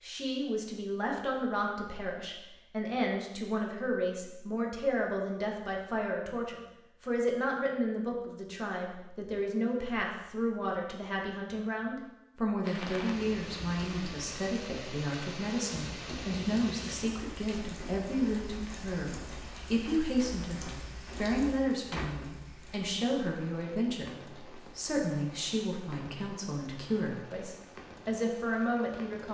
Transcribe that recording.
She was to be left on the rock to perish, an end to one of her race more terrible than death by fire or torture. For is it not written in the book of the tribe that there is no path through water to the happy hunting ground? For more than 30 years, my aunt has studied the art of medicine and knows the secret gift of every root and herb. If you hasten to her, bearing letters from you, and show her your adventure, certainly she will find counsel and cure. As if for a moment he recalled